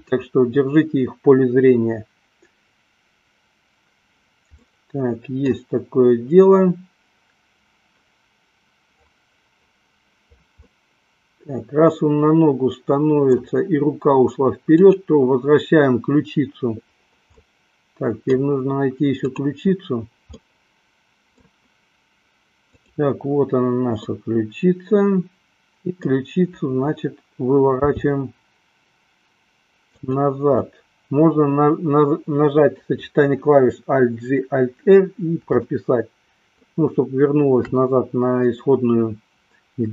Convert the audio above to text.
Так что держите их в поле зрения. Так, есть такое дело. Так, раз он на ногу становится и рука ушла вперед, то возвращаем ключицу. Так, теперь нужно найти еще ключицу. Так, вот она наша ключица. И ключицу, значит, выворачиваем назад. Можно нажать сочетание клавиш Alt-G, Alt-R и прописать, ну, чтобы вернулась назад на исходную